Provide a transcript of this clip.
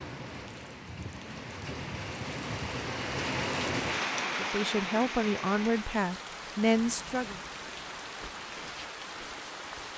If they should help on the onward path, men struggle.